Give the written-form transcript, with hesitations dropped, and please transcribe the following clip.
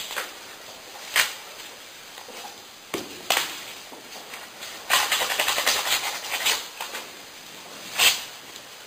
(no speech)